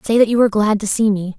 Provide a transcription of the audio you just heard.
Say that you were glad to see me.